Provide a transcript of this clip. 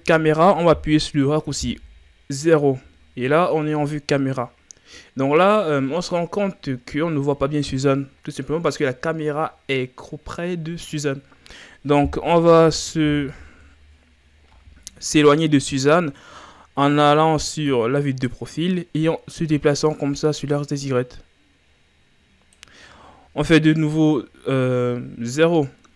caméra, on va appuyer sur le raccourci 0. Et là, on est en vue caméra. Donc là, on se rend compte qu'on ne voit pas bien Suzanne. Tout simplement parce que la caméra est près de Suzanne. Donc, on va s'éloigner de Suzanne en allant sur la vue de profil et en se déplaçant comme ça sur l'axe des Y. On fait de nouveau 0.